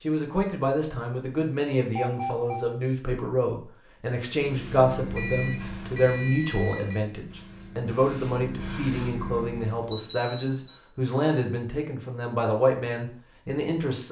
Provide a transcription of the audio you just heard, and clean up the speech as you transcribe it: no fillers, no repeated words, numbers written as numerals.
She was acquainted by this time with a good many of the young fellows of Newspaper Row, and exchanged gossip with them to their mutual advantage, and devoted the money to feeding and clothing the helpless savages whose land had been taken from them by the white man in the interests